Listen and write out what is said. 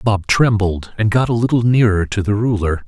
Bob trembled and got a little nearer to the ruler.